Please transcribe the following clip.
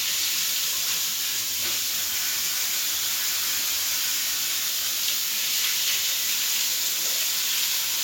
(no speech)